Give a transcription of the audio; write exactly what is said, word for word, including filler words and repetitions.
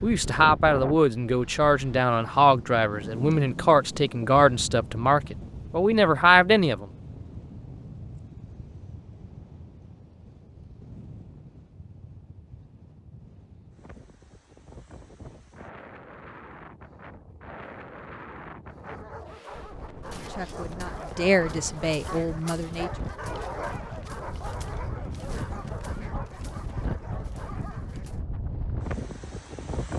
We used to hop out of the woods and go charging down on hog drivers and women in carts taking garden stuff to market. But we never hived any of them. Chuck would not dare disobey old Mother Nature.